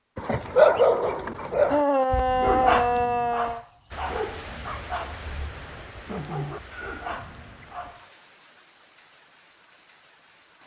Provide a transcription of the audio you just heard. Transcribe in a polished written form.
Uh,